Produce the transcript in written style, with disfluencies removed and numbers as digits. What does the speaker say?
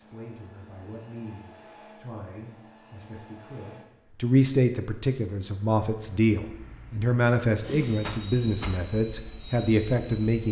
explain to her by what means, trying, as best we could, to restate the particulars of Moffat's deal, and her manifest ignorance of business methods had the effect of making